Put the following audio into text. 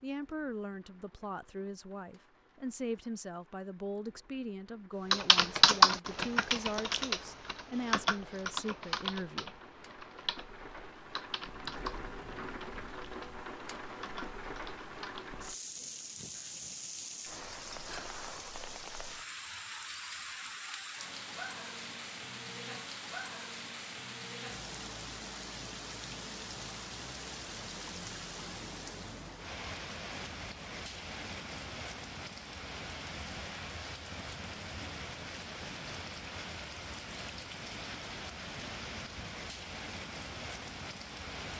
The Emperor learnt of the plot through his wife, and saved himself by the bold expedient of going at once to one of the 2 Khazar chiefs and asking for a secret interview.